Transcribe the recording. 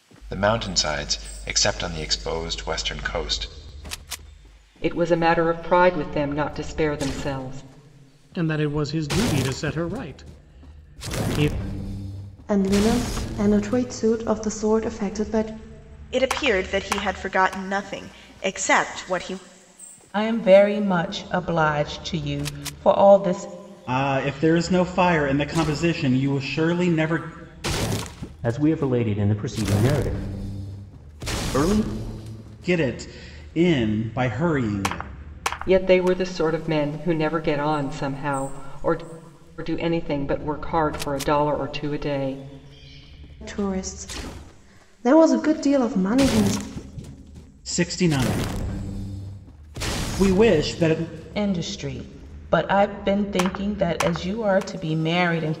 the mountainsides, except on the exposed western coast. It was a matter of pride with them not to spare themselves. And that it was his duty to set her right. And linen, and a tweed suit of the sort affected by... It appeared that he had forgotten nothing, except what he... I am very much obliged to you for all this... if there is no fire in the composition, you will surely never... As we have related in the preceding narrative. Early? Get it in by hurrying. Yet they were the sort of men who never get on somehow, or do anything but work hard for $1 or $2 a day. Tourists. There was a good deal of money in this. 69. We wish that industry, but I've been thinking that as you are to be married and